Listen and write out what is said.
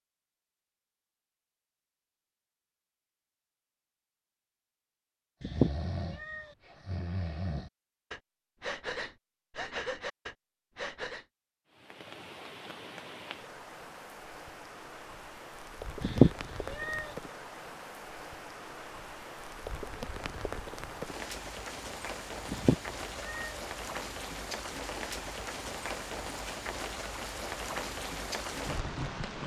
(no speech)